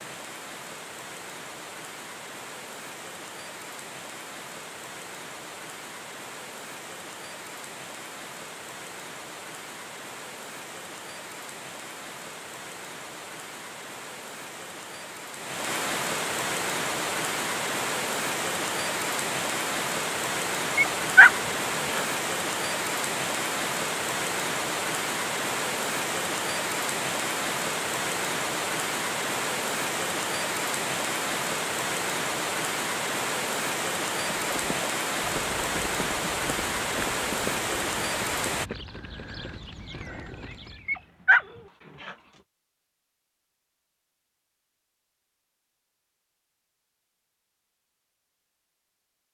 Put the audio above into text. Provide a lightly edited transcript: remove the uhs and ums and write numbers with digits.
(no speech)